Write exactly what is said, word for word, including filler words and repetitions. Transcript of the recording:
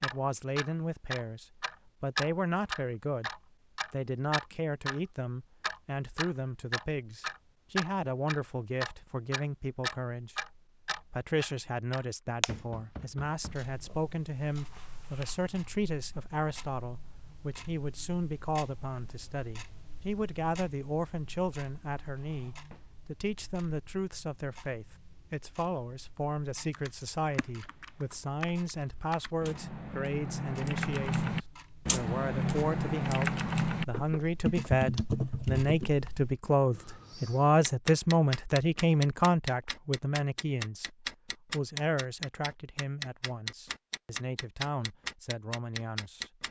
It was laden with pears, but they were not very good. They did not care to eat them, and threw them to the pigs. She had a wonderful gift for giving people courage. Patricius had noticed that before. His master had spoken to him of a certain treatise of Aristotle which he would soon be called upon to study. He would gather the orphan children at her knee to teach them the truths of their faith. Its followers formed a secret society, with signs and passwords, grades and initiations. There were the poor to be helped, the hungry to be fed, the naked to be clothed. It was at this moment that he came in contact with the Manichaeans, whose errors attracted him at once. His native town, said Romanianus,